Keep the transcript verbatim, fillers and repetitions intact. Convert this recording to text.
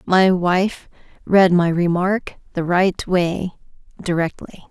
My wife read my remark the right way directly.